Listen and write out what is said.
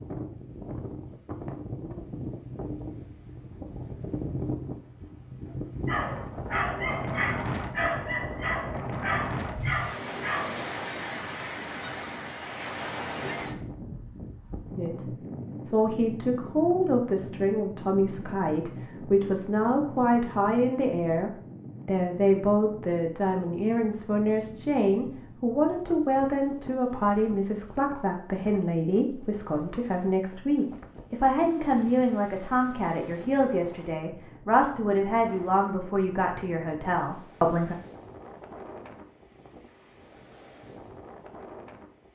So he took hold of the string of Tommy's kite, which was now quite high in the air. They bought the diamond earrings for Nurse Jane, who wanted to wear them to a party Mrs. Cluck-Cluck, the hen lady, was going to have next week. If I hadn't come mewing like a tomcat at your heels yesterday, Rasta would have had you long before you got to your hotel.